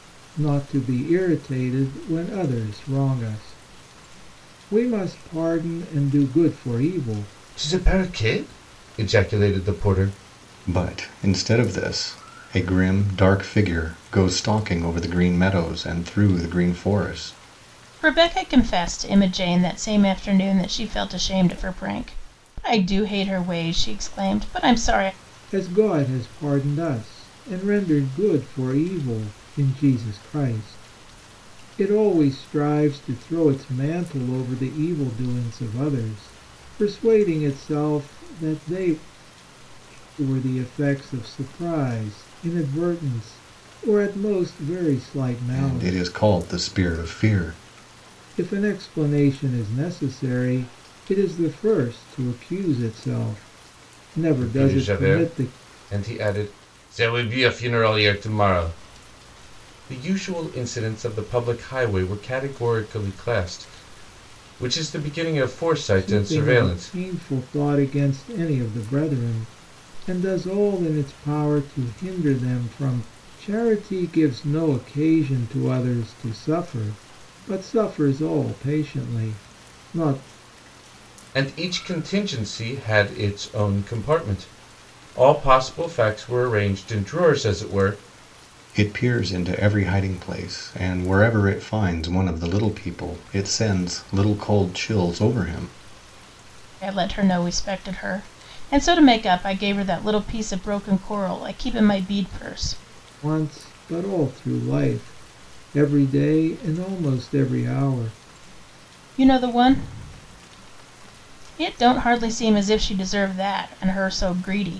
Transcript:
not to be irritated when others wrong us. We must pardon and do good for evil. "'Tis a paroquet?" ejaculated the porter. But instead of this, a grim, dark figure goes stalking over the green meadows and through the green forest. Rebecca confessed to Emma Jane that same afternoon that she felt ashamed of her prank. "I do hate her ways," she exclaimed, "but I'm sorry." As God has pardoned us and rendered good for evil in Jesus Christ, it always strives to throw its mantle over the evil doings of others, persuading itself that they were the effects of surprise, inadvertence, or at most very slight malice. And it is called the spirit of fear. If an explanation is necessary, it is the first to accuse itself. Never does it permit the... And he added, "There will be a funeral here tomorrow." The usual incidents of the public highway were categorically classed, which is the beginning of foresight and surveillance. A painful thought against any of the brethren, and does all in its power to hinder them from... Charity gives no occasion to others to suffer, but suffers all patiently, not... And each contingency had its own compartment. All possible facts were arranged in drawers, as it were. It peers into every hiding place, and wherever it finds one of the little people, it sends little cold chills over him. I let her know we respected her, and so to make up, I gave her that little piece of broken coral I keep in my bead purse. Once, but all through life, every day and almost every hour. You know the one? It don't hardly seem as if she deserved that, and her so greedy.